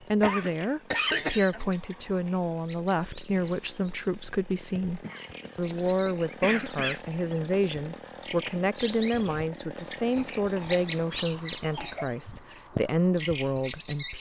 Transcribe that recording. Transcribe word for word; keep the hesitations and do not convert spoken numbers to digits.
And over there, Pierre pointed to a knoll on the left near which some troops could be seen. The war with Bonaparte and his invasion were connected in their minds with the same sort of vague notions of Antichrist, the end of the world, and